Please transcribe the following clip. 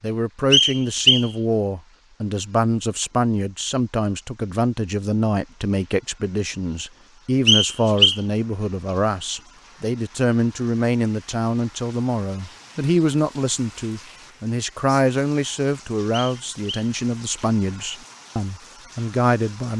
They were approaching the scene of war, and as bands of Spaniards sometimes took advantage of the night to make expeditions, even as far as the neighbourhood of Arras, they determined to remain in the town until the morrow. But he was not listened to, and his cries only served to arouse the attention of the Spaniards, and guided by